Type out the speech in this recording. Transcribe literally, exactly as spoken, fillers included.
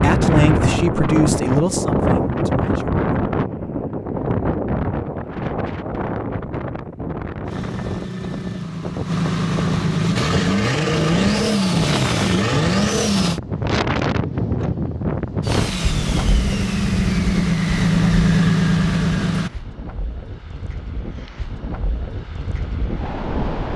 At length she produced a little something to my joy.